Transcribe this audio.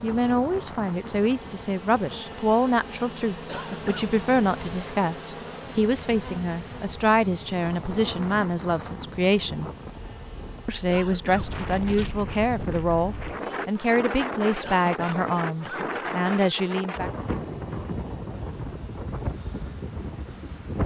You may always find it so easy to say rubbish to all natural truths which you prefer not to discuss." He was facing her, astride his chair in a position man has loved since creation. Circe was dressed with unusual care for the role, and carried a big lace bag on her arm, and as she leaned back